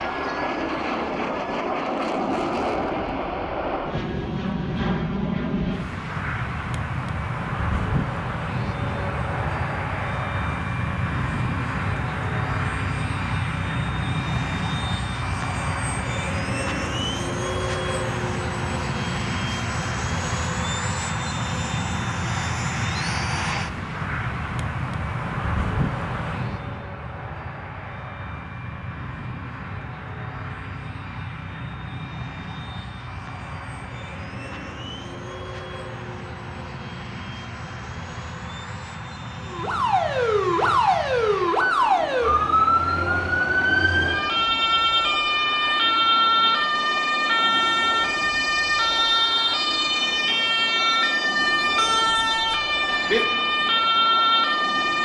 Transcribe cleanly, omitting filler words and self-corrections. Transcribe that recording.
Bip.